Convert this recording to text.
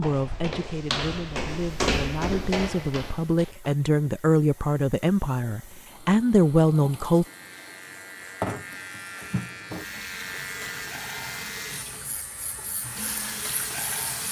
of educated women that lived in the latter days of the Republic and during the earlier part of the Empire, and their well-known cult.